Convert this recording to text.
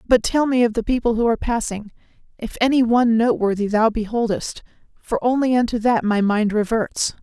But tell me of the people who are passing, if any one noteworthy thou beholdest, for only unto that my mind reverts.